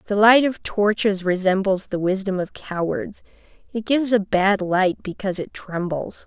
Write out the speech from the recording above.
The light of torches resembles the wisdom of cowards. It gives a bad light because it trembles.